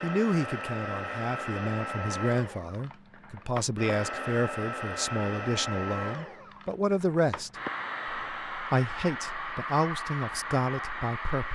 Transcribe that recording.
He knew he could count on half the amount from his grandfather, could possibly ask Fairford for a small additional loan, but what of the rest? I hate the ousting of Scarlet by purpose.